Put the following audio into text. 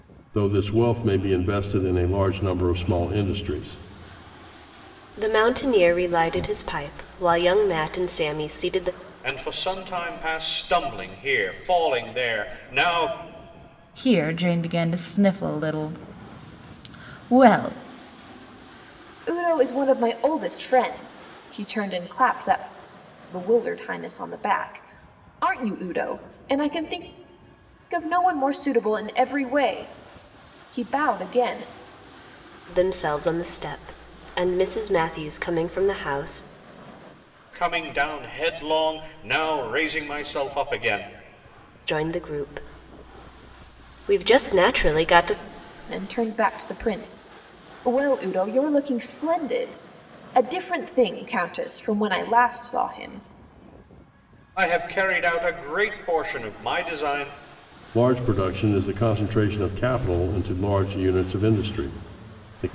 though this wealth may be invested in a large number of small industries. The mountaineer relighted his pipe, while young Matt and Sammy seated the... And for some time past stumbling here, falling there, now... Here Jane began to sniffle a little. Well... Udo is one of my oldest friends. He turned and clapped that bewildered Highness on the back. Aren't you, Udo? And I can think of no one more suitable in every way. He bowed again. Themselves on the step, and Mrs. Matthews coming from the house. Coming down headlong, now raising myself up again. Joined the group. We've just naturally got to... And turned back to the prince. Well, Udo, you're looking splendid. A different thing, Countess, from when I last saw him. I have carried out a great portion of my design. Large production is the concentration of capital into large units of industry.